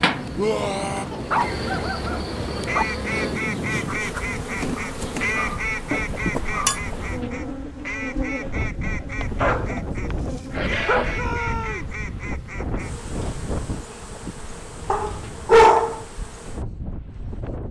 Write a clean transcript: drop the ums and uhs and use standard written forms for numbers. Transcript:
(no speech)